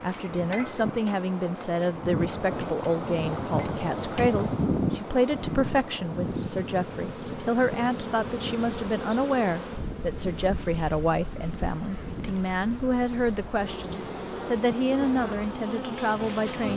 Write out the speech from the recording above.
After dinner, something having been said of the respectable old game called the Cat's Cradle, she played it to perfection with Sir Geoffrey, till her aunt thought that she must have been unaware that Sir Geoffrey had a wife and family. The man who had heard the question said that he and another intended to travel by train